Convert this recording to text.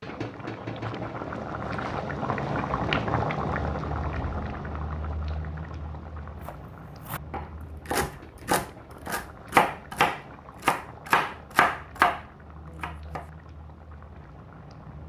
(no speech)